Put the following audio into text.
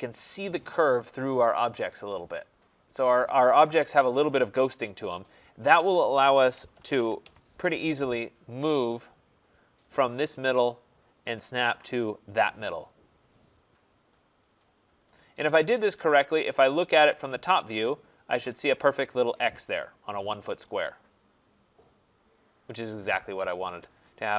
can see the curve through our objects a little bit. So our objects have a little bit of ghosting to them. That will allow us to pretty easily move from this middle and snap to that middle. And if I did this correctly, if I look at it from the top view, I should see a perfect little X there on a 1 foot square, which is exactly what I wanted to have.